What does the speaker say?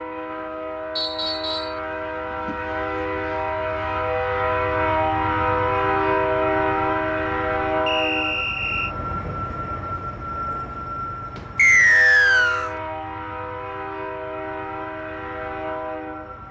(no speech)